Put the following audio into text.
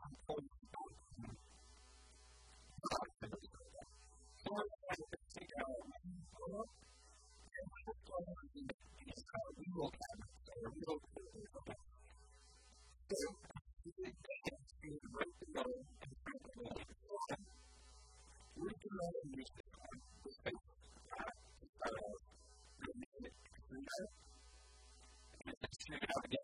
(no speech)